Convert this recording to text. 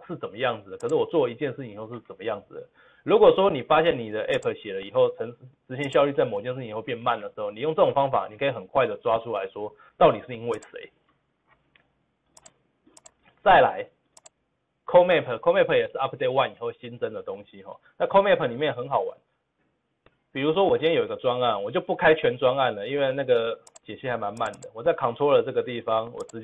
是怎么样子的，可是我做一件事情以后是怎么样子的。如果说你发现你的 App 写了以后执行效率在某件事情以后变慢的时候，你用这种方法，你可以很快的抓出来说到底是因为谁。再来 CodeMap 也是 Update 1以后新增的东西那 CodeMap 里面很好玩，比如说我今天有一个专案，我就不开全专案了，因为那个解析还蛮慢的。我在 Controller 这个地方，我直